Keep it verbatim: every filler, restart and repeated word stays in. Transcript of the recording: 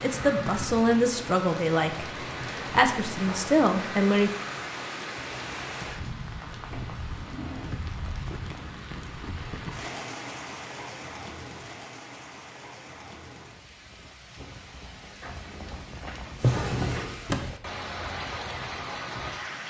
It's the bustle and the struggle they like. Ask her to stand still and learn.